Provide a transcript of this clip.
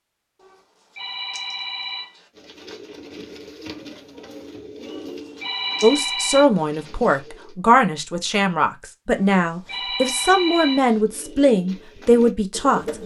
Roast sirloin of pork, garnished with shamrocks. But now, if some more men would spling, they would be taught